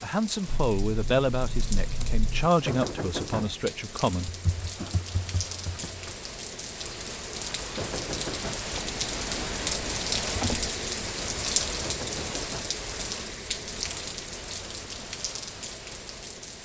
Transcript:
A handsome foal with a bell about his neck came charging up to us upon a stretch of common.